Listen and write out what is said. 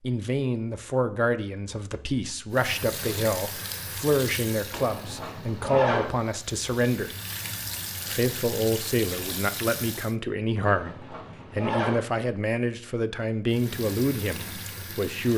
In vain the 4 guardians of the peace rushed up the hill, flourishing their clubs and calling upon us to surrender. Faithful old sailor would not let me come to any harm, and even if I had managed for the time being to elude him, was sure